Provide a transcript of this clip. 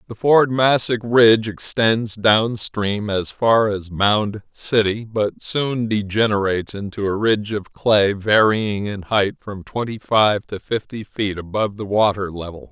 The Fort Massac Ridge extends downstream as far as Mound City, but soon degenerates into a ridge of clay varying in height from 25 to 50 feet above the water level.